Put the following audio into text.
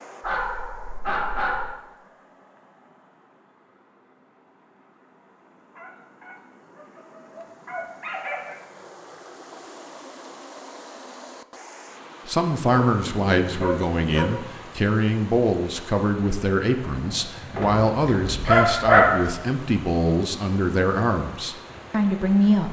Some farmers' wives were going in, carrying bowls covered with their aprons, while others passed out with empty bowls under their arms. Trying to bring me up.